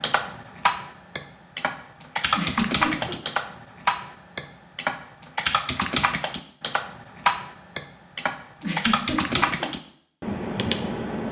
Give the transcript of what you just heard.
(no speech)